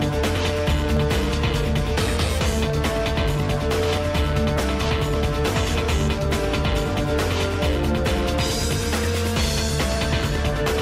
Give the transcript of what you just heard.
(no speech)